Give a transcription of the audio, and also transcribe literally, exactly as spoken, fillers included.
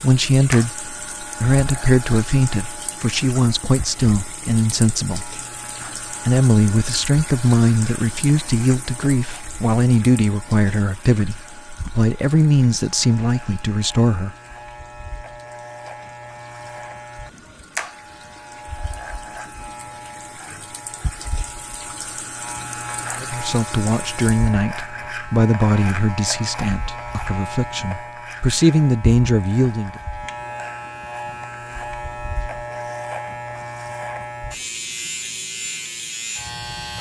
When she entered, her aunt appeared to have fainted, for she was quite still and insensible. And Emily, with a strength of mind that refused to yield to grief while any duty required her activity, applied every means that seemed likely to restore her. She set herself to watch during the night by the body of her deceased aunt, of affliction, perceiving the danger of yielding to